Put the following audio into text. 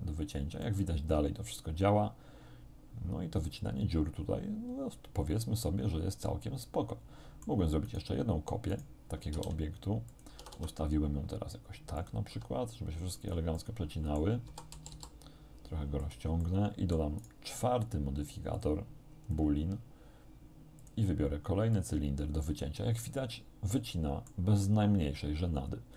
do wycięcia. Jak widać, dalej to wszystko działa. No i to wycinanie dziur tutaj, no powiedzmy sobie, że jest całkiem spoko. Mogłem zrobić jeszcze jedną kopię takiego obiektu. Ustawiłem ją teraz jakoś tak na przykład, żeby się wszystkie elegancko przecinały. Trochę go rozciągnę i dodam 4. modyfikator, boolean. I wybiorę kolejny cylinder do wycięcia. Jak widać, wycina bez najmniejszej żenady.